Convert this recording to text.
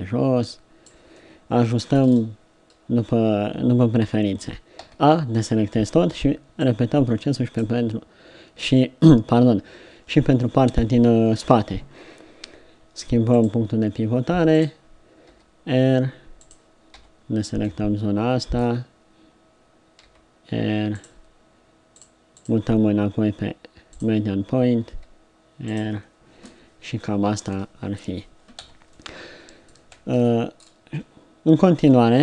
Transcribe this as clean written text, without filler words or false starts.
jos, ajustăm după preferințe. Deselectez tot și repetăm procesul și pentru partea din spate. Schimbăm punctul de pivotare, R, deselectăm zona asta, R, mutăm înapoi pe median point, R, și cam asta ar fi. În continuare,